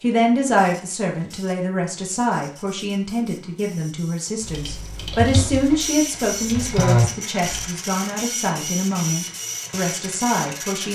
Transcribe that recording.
She then desired the servant to lay the rest aside, for she intended to give them to her sisters. But as soon as she had spoken these words, the chest was gone out of sight in a moment. The rest aside, for she